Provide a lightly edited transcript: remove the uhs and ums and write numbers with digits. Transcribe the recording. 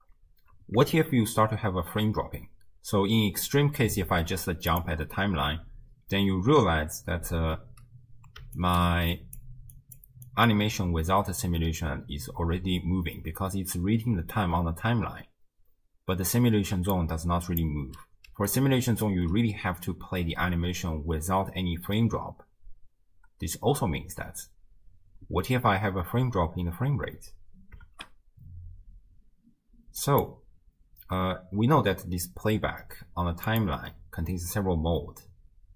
What if you start to have a frame dropping? So in extreme case, if I just jump at the timeline, then you realize that my animation without a simulation is already moving because it's reading the time on the timeline. But the simulation zone does not really move. For simulation zone, you really have to play the animation without any frame drop. This also means that, what if I have a frame drop in the frame rate? So, we know that this playback on the timeline contains several modes.